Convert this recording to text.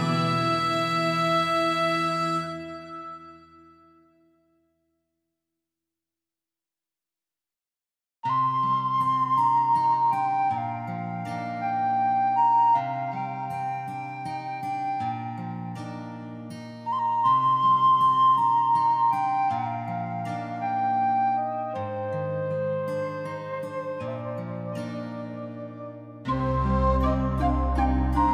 (no speech)